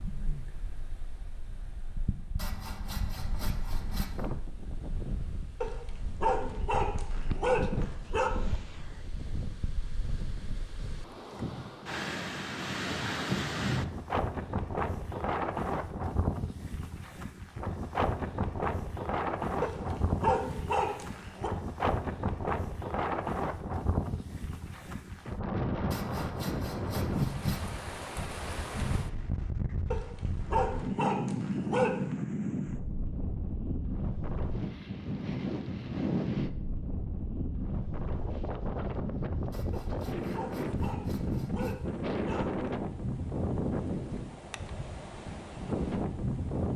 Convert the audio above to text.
(no speech)